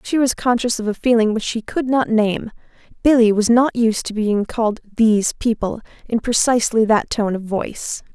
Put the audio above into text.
She was conscious of a feeling which she could not name. Billy was not used to being called "these people" in precisely that tone of voice.